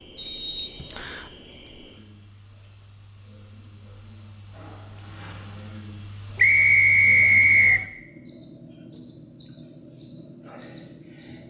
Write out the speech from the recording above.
(no speech)